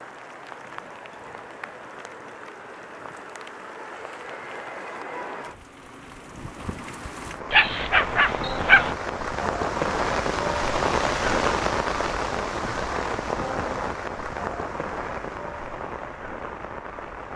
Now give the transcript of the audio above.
(no speech)